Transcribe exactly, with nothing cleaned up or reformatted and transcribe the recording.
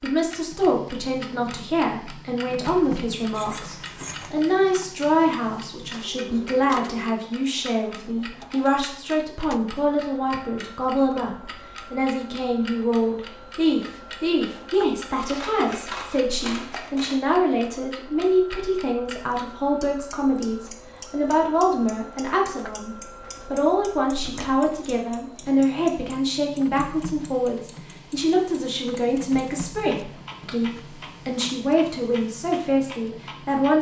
But Mister Stork pretended not to hear, and went on with his remarks. "A nice dry house which I should be glad to have you share with me." He rushed straight upon poor little Whitebird to gobble him up, and as he came he roared, "Thief! thief!" "Yes, that it was," said she, and she now related many pretty things out of Holberg's comedies, and about Waldemar and Absalom. But all at once she cowered together, and her head began shaking backwards and forwards, and she looked as if she were going to make a spring, and she waved her wings so fiercely that one